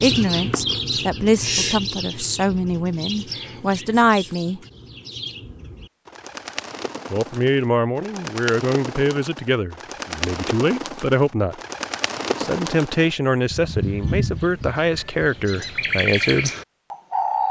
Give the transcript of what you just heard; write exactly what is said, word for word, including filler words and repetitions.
Ignorance, that blissful comfort of so many women, was denied me. Call for me tomorrow morning. We're going to pay a visit together. It may be too late, but I hope not. Sudden temptation or necessity may subvert the highest character, I answered.